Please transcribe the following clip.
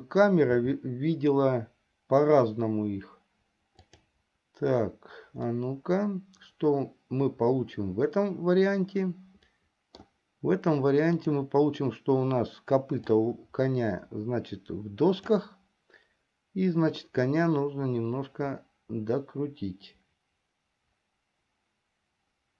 Камера видела по-разному их. Так, а ну-ка, что мы получим в этом варианте? В этом варианте мы получим, что у нас копыта у коня, значит, в досках. И, значит, коня нужно немножко докрутить.